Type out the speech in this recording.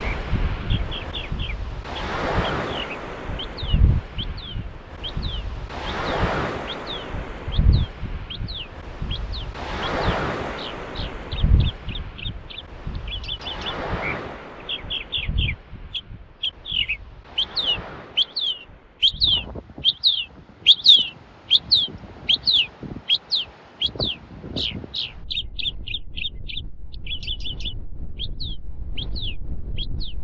(no speech)